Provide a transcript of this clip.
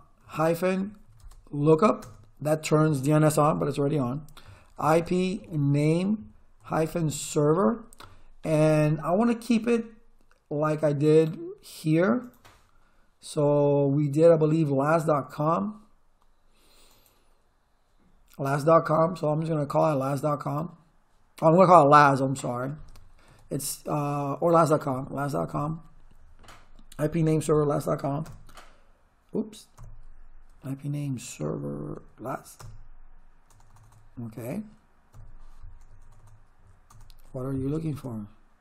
hyphen lookup, that turns DNS on, but it's already on. IP name hyphen server, and I want to keep it like I did here. So we did, I believe, last.com. Last.com. So I'm just going to call it last.com. Oh, I'm going to call it Laz. I'm sorry. It's or last.com. Last.com. IP name server last.com. Oops. IP name server last. Okay. What are you looking for?